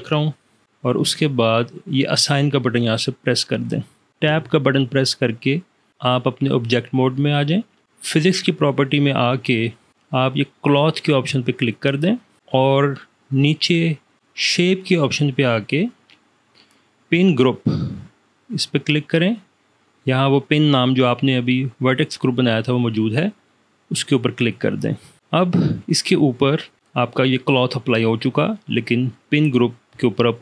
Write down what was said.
रहा हूँ और उसके बाद ये असाइन का बटन यहाँ से प्रेस कर दें। टैब का बटन प्रेस करके आप अपने ऑब्जेक्ट मोड में आ जाएं। फ़िज़िक्स की प्रॉपर्टी में आके आप ये क्लॉथ के ऑप्शन पे क्लिक कर दें और नीचे शेप के ऑप्शन पे आके पिन ग्रुप इस पर क्लिक करें। यहाँ वो पिन नाम जो आपने अभी वर्टेक्स ग्रुप बनाया था वो मौजूद है, उसके ऊपर क्लिक कर दें। अब इसके ऊपर आपका ये क्लॉथ अप्लाई हो चुका, लेकिन पिन ग्रुप के ऊपर